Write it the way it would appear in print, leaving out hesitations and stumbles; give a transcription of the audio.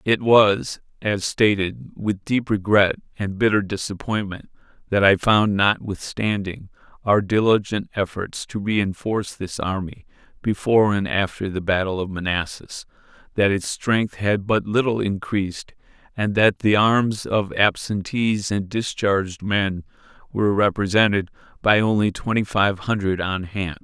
It was, as stated, with deep regret and bitter disappointment that I found, notwithstanding our diligent efforts to reinforce this army before and after the Battle of Manassas, that its strength had but little increased, and that the arms of absentees and discharged men were represented by only 2,500 on hand.